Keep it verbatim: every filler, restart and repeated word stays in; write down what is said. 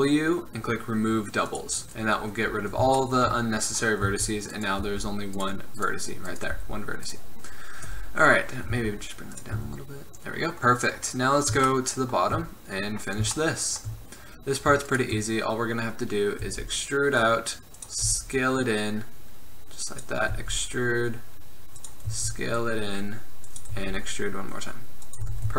W and click remove doubles, and that will get rid of all the unnecessary vertices, and now there's only one vertice right there, one vertice. Alright, maybe just bring that down a little bit. There we go, perfect. Now let's go to the bottom and finish this. This part's pretty easy. All we're going to have to do is extrude out, scale it in, just like that, extrude, scale it in, and extrude one more time.